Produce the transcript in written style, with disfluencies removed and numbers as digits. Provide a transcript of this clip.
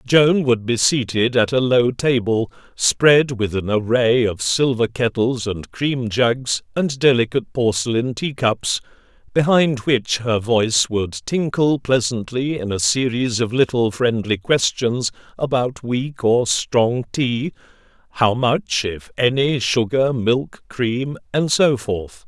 Joan would be seated at a low table, spread with an array of silver kettles and cream jugs and delicate porcelain teacups, behind which her voice would tinkle pleasantly in a series of little friendly questions about weak or strong tea, how much, if any, sugar, milk, cream, and so forth.